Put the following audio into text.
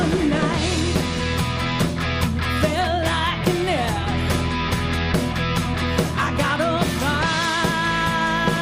(no speech)